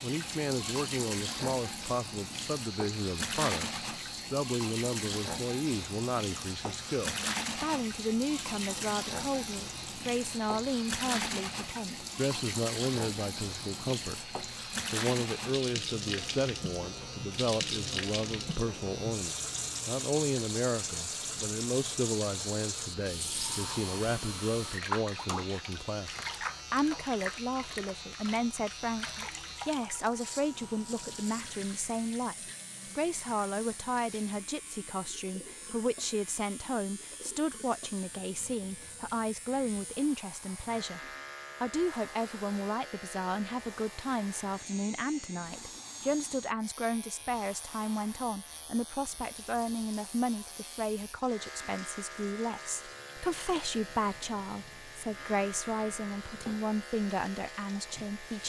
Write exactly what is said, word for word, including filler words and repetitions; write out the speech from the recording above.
When each man is working on the smallest possible subdivision of the product, doubling the number of employees will not increase his skill. Bowing to the newcomers rather coldly, Grace and Arlene turned to leave the tent. Dress is not limited by physical comfort, but one of the earliest of the aesthetic wants to develop is the love of personal ornament. Not only in America, but in most civilized lands today, we've seen a rapid growth of wants in the working classes. Anne coloured, laughed a little, and then said frankly, "Yes, I was afraid you wouldn't look at the matter in the same light." Grace Harlow, attired in her gypsy costume, for which she had sent home, stood watching the gay scene, her eyes glowing with interest and pleasure. "I do hope everyone will like the bazaar and have a good time this afternoon and tonight." She understood Anne's growing despair as time went on, and the prospect of earning enough money to defray her college expenses grew less. "Confess, you bad child," said Grace, rising and putting one finger under Anne's chin. "He